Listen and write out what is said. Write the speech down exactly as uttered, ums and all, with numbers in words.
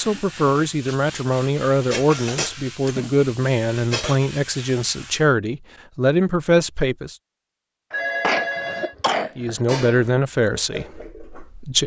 also prefers either matrimony or other ordinance before the good of man and the plain exigence of charity, let him profess papist. He is no better than a Pharisee. Ch-